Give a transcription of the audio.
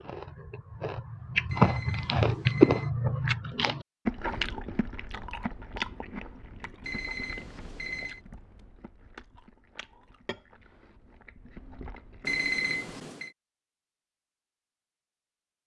(no speech)